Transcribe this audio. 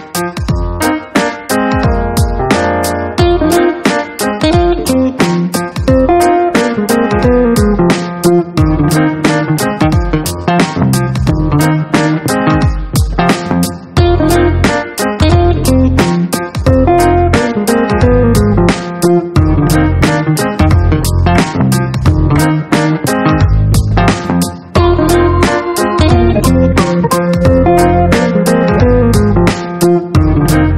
(no speech)